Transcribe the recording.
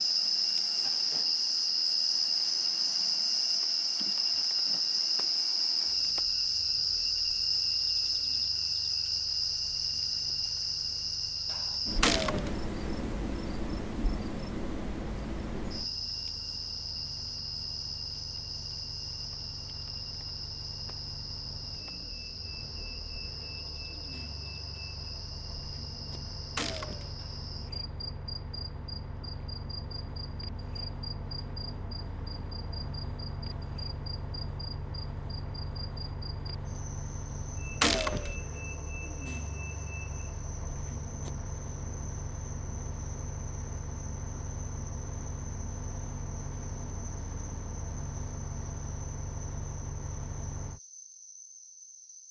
(no speech)